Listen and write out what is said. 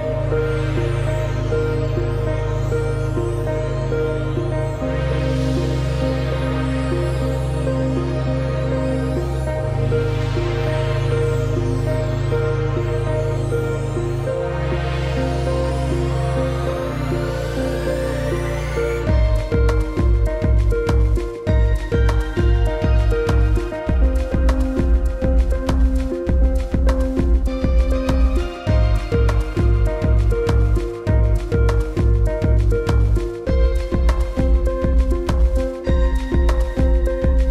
(no speech)